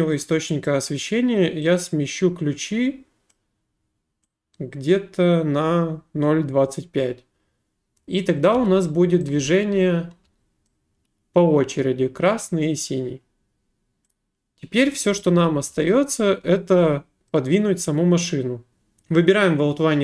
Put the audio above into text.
источника освещения я смещу ключи где-то на 0,25. И тогда у нас будет движение по очереди, красный и синий. Теперь все, что нам остается, это подвинуть саму машину. Выбираем в Outline